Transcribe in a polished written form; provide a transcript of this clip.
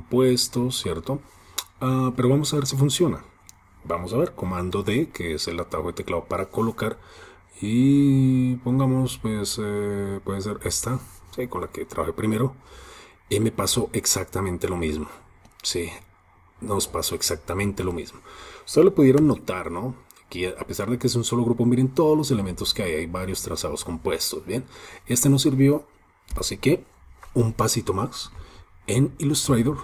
puesto, ¿cierto? Pero vamos a ver si funciona. Vamos a ver, comando D, que es el atajo de teclado para colocar. Y pongamos, pues, puede ser esta, ¿sí? Con la que trabajé primero. Y me pasó exactamente lo mismo. Sí, nos pasó exactamente lo mismo. Ustedes lo pudieron notar, ¿no? Aquí, a pesar de que es un solo grupo, miren todos los elementos que hay varios trazados compuestos, ¿bien? Este nos sirvió, así que un pasito más. En Illustrator